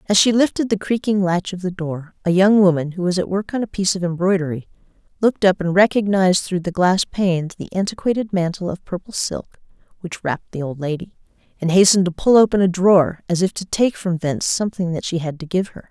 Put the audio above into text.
As she lifted the creaking latch of the door, a young woman who was at work on a piece of embroidery looked up and recognized through the glass panes the antiquated mantle of purple silk which wrapped the old lady, and hastened to pull open a drawer as if to take from thence something that she had to give her.